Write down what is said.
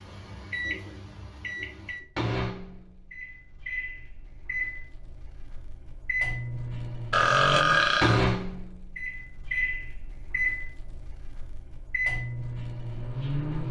(no speech)